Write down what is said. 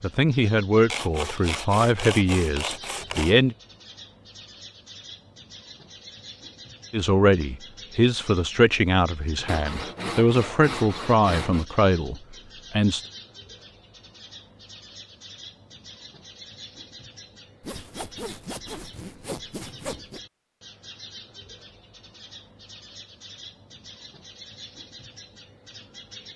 The thing he had worked for through 5 heavy years, the end is already his for the stretching out of his hand. There was a fretful cry from the cradle, and